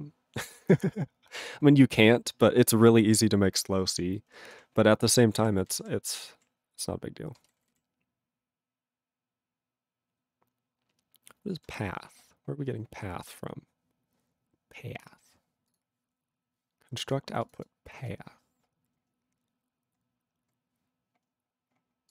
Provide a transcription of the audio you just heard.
I mean, you can't, but it's really easy to make slow C. But at the same time, it's not a big deal. What is path? Where are we getting path from? Path. Construct output path.